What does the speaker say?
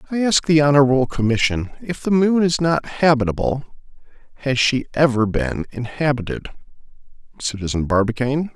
I ask the Honor Roll Commission, if the moon is not habitable, has she ever been inhabited? Citizen Barbicane?